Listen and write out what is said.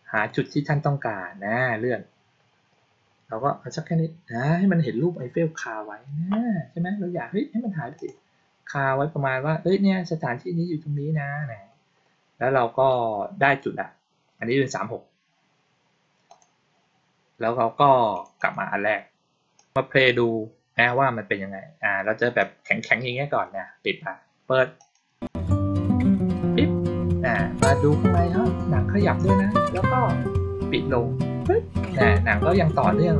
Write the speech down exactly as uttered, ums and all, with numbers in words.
หาจุดที่ท่านต้องการนะเลื่อนเราก็เอาสักแค่นี้นะให้มันเห็นรูปไอเฟลคาไว้นะใช่ไหมเราอยากให้มันหายไปสิคาไว้ประมาณว่าเอ้ยเนี่ยสถานที่นี้อยู่ตรงนี้นะนะแล้วเราก็ได้จุดอ่ะอันนี้เป็นสามหกแล้วเราก็กลับมาอันแรกมาเพลย์ดูนะว่ามันเป็นยังไงอ่าเราจะแบบแข็งๆอย่างเงี้ยก่อนนะปิดอ่ะเปิดปิดอ่ามาดูข้างในครับหนังขยับด้วยนะแล้วก็ปิดลงปึ๊บอ่าหนังก็ยังต่อเนื่อง